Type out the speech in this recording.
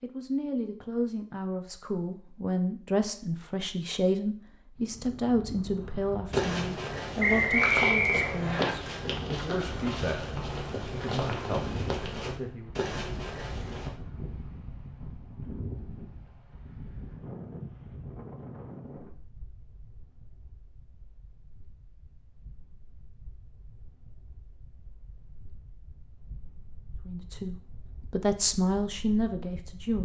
It was nearly the closing hour of school when, dressed and freshly shaven, he stepped out into the pale afternoon and walked up toward his parents. His first defect, he could not help whether he would. Between the two, but that smile she never gave to June.